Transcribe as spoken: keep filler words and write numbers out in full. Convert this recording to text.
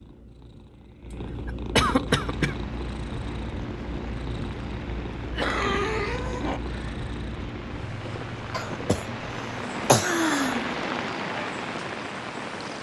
(no speech)